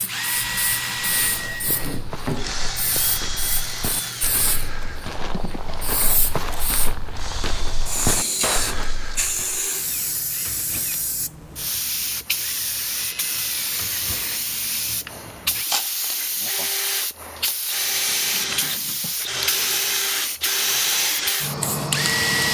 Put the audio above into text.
(no speech)